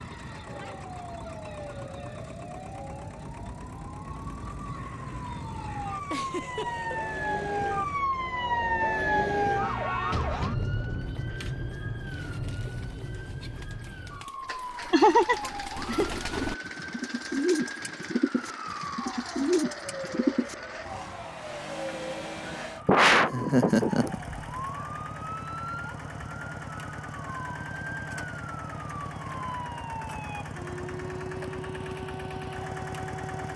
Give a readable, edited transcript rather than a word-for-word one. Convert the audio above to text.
(no speech)